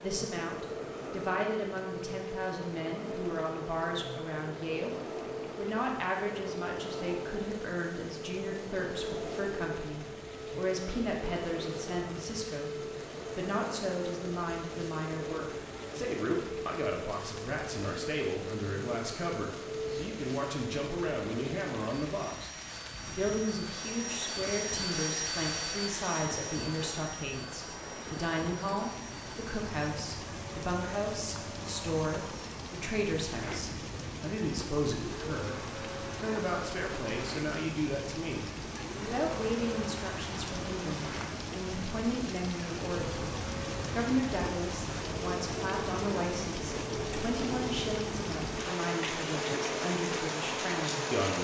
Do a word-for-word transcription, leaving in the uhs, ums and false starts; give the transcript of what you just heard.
This amount, divided among the ten thousand men who were on the bars around Yale, would not average as much as they could have earned as junior clerks with the Fur Company, or as peanut peddlers in San Francisco, but not so does the mind of the miner work. Say, Rube, I got a box of rats in our stable under a glass cover, so you can watch them jump around when you hammer on the box. Buildings of huge square timbers flank three sides of the inner stockades: the dining hall, the cookhouse, the bunkhouse, the store, the trader's house. I didn't suppose it would hurt. Turnabout's fair play, so now you do that to me. Without waiting instructions from England, and with poignant memory of Oregon, Governor Douglas once clapped on the license twenty-one shillings a month for mining privileges under the British Crown.